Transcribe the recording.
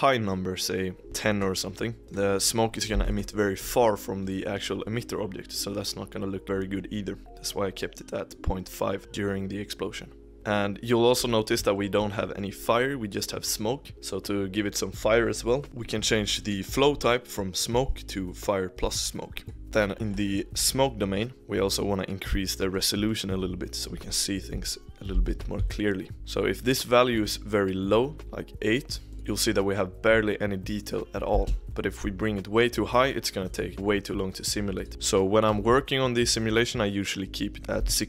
high number, say 10 or something, the smoke is gonna emit very far from the actual emitter object, so that's not gonna look very good either. That's why I kept it at 0.5 during the explosion. And you'll also notice that we don't have any fire, we just have smoke. So to give it some fire as well, we can change the flow type from smoke to fire plus smoke. Then in the smoke domain, we also want to increase the resolution a little bit so we can see things a little bit more clearly. So if this value is very low, like 8, you'll see that we have barely any detail at all. But if we bring it way too high, it's gonna take way too long to simulate. So when I'm working on the simulation, I usually keep it at 60